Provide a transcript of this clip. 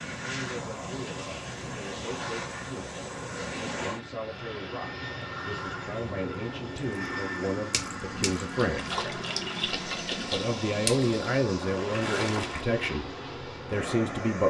One solitary rock. This was found by an ancient tomb of one of the kings of France. But of the Ionian Islands that were under English protection, there seems to be but